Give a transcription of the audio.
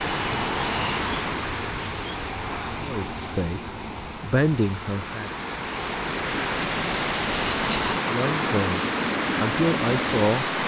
It stayed, bending her head long voice until I saw